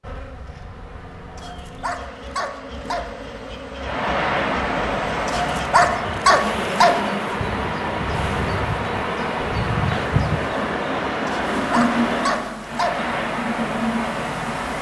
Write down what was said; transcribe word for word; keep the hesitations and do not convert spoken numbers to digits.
(no speech)